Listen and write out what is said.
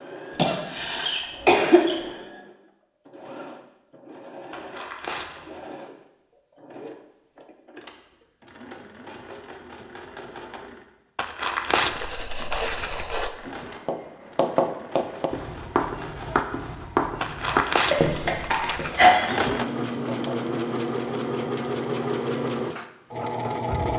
(no speech)